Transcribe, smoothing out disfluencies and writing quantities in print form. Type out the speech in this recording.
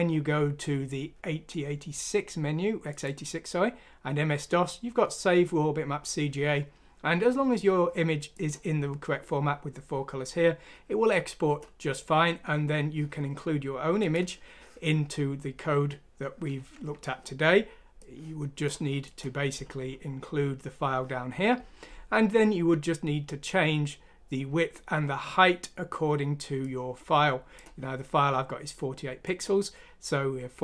When you go to the 8086 menu, x86 sorry, and MS-DOS, you've got Save Raw Bitmap CGA, and as long as your image is in the correct format with the 4 colors here, it will export just fine, and then you can include your own image into the code that we've looked at today. You would just need to basically include the file down here, and then you would just need to change the width and the height according to your file. Now the file I've got is 48 pixels, so we have